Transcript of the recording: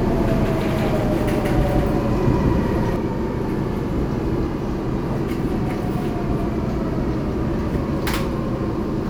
(no speech)